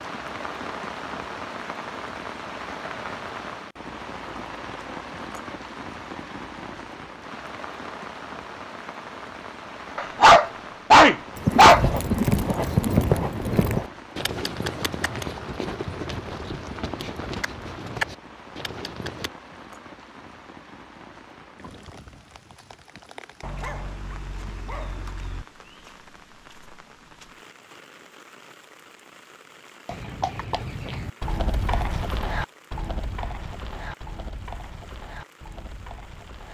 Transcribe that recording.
(no speech)